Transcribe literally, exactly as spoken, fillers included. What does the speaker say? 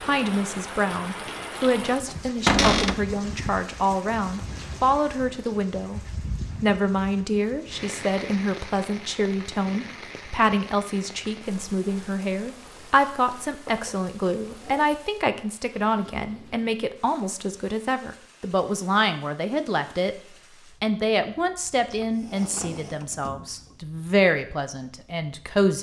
Kind Missus Brown, who had just finished helping her young charge all round, followed her to the window. "Never mind, dear," she said in her pleasant, cheery tone, patting Elsie's cheek and smoothing her hair. "I've got some excellent glue, and I think I can stick it on again and make it almost as good as ever." The boat was lying where they had left it, and they at once stepped in and seated themselves. Very pleasant and cozy